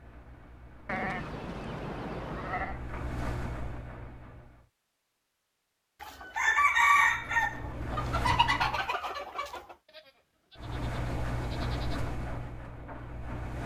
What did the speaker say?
(no speech)